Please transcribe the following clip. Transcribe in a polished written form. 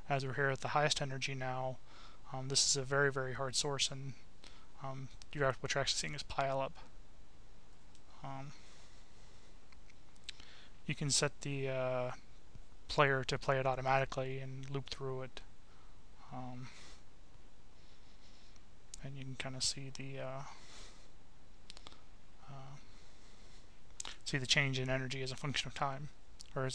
as we're here at the highest energy now. This is a very, very hard source, and what you're actually seeing is pileup. You can set the player to play it automatically and loop through it, and you can kind of see the change in energy as a function of time.